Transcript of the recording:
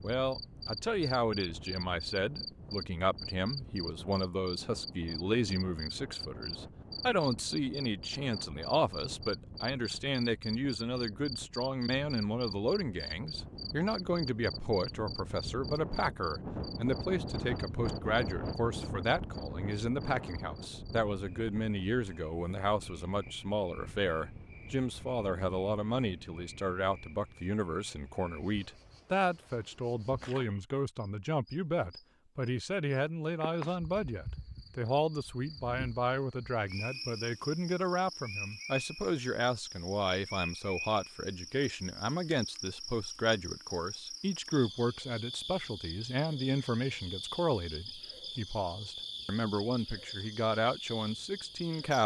"Well, I'll tell you how it is, Jim," I said, looking up at him. He was one of those husky, lazy-moving 6-footers. "I don't see any chance in the office, but I understand they can use another good, strong man in one of the loading gangs. You're not going to be a poet or a professor, but a packer, and the place to take a postgraduate course for that calling is in the packing house. That was a good many years ago when the house was a much smaller affair. Jim's father had a lot of money till he started out to buck the universe in corner wheat." "That fetched old Buck Williams' ghost on the jump, you bet. But he said he hadn't laid eyes on Bud yet. They hauled the suite by and by with a dragnet, but they couldn't get a rap from him." "I suppose you're asking why, if I'm so hot for education, I'm against this postgraduate course." "Each group works at its specialties, and the information gets correlated." He paused. "I remember one picture he got out showing 16 cows